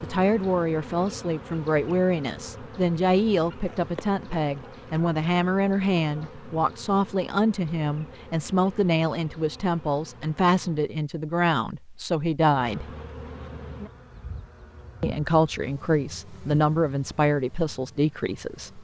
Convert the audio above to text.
The tired warrior fell asleep from great weariness. Then Jael picked up a tent peg, and with a hammer in her hand, walked softly unto him, and smote the nail into his temples, and fastened it into the ground. So he died. And culture increase, the number of inspired epistles decreases.